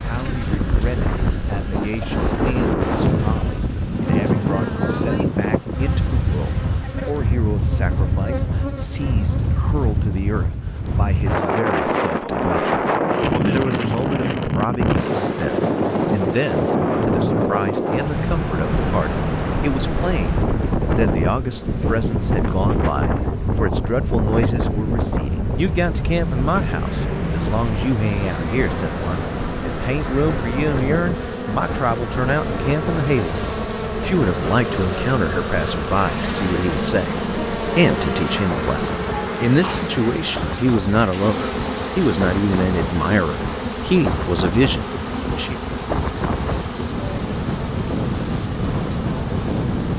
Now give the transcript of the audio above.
Alan regretted his abnegation and disregard in having brought Cosette back into the world. Poor hero of sacrifice, seized and hurled to the earth by his very self-devotion. There was a moment of throbbing suspense, and then, to the surprise and the comfort of the party, it was plain that the august presence had gone by, for its dreadful noises were receding. "You got to camp in my house as long as you hang out here," said one. "If hain't room for you and yourn, my tribe will turn out and camp in the hayloft." She would have liked to encounter her passer-by to see what he would say, and to teach him a lesson. In this situation he was not a lover. He was not even an admirer. He was a vision. She